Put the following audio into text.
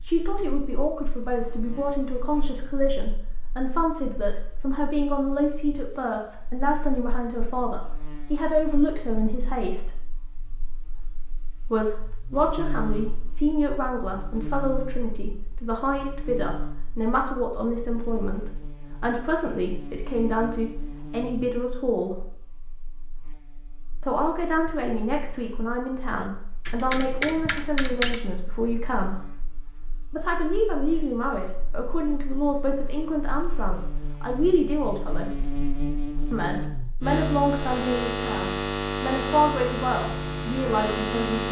She thought it would be awkward for both to be brought into a conscious collision, and fancied that, from her being on a low seat at birth, and now standing behind her father, he had overlooked her in his haste. Was Roger Hamley, senior wrangler and Fellow of Trinity to the highest bidder, no matter what honest employment, and presently it came down to any bidder at all. So I'll go down to Amy next week when I'm in town, and I'll make all necessary arrangements before you come. But I believe I'm legally married, according to the laws both of England and France. I really do, old fellow. Men of long standing in this town, men of far greater wealth, realise the